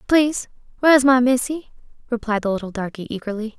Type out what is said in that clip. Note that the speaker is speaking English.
"Please, where's my missy?" replied the little darky eagerly.